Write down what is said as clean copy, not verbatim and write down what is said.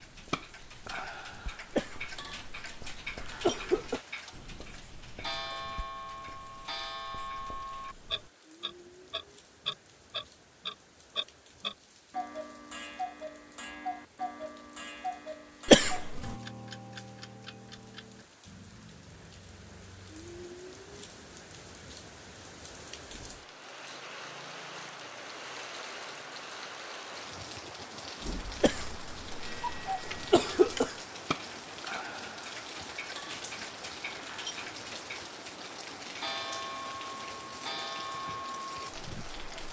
(no speech)